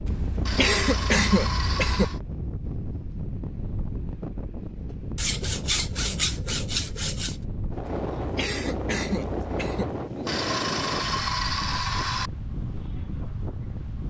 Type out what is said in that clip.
(no speech)